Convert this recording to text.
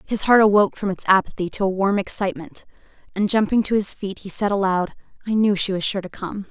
His heart awoke from its apathy to a warm excitement, and jumping to his feet, he said aloud, "I knew she was sure to come."